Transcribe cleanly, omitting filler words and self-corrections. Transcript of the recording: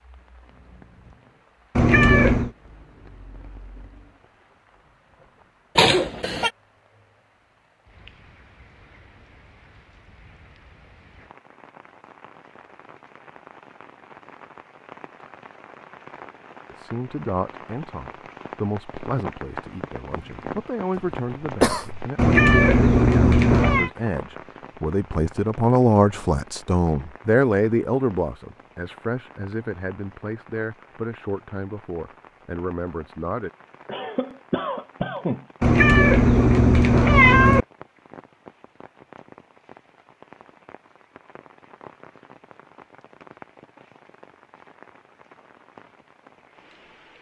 Seemed to Dot and Tot the most pleasant place to eat their luncheon, but they always returned to the bed, and at last they came to the water's edge, where they placed it upon a large flat stone. There lay the elder blossom, as fresh as if it had been placed there but a short time before, and Remembrance nodded.